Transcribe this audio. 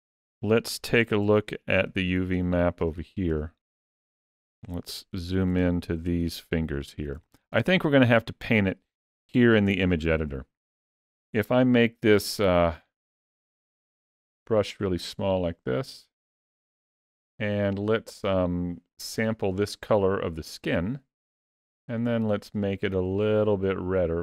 let's take a look at the UV map over here. Let's zoom into these fingers here. I think we're going to have to paint it here in the image editor. If I make this brush really small like this, and let's sample this color of the skin, and then let's make it a little bit redder.